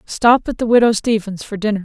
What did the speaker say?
Stop at the Widow Stephens for dinner.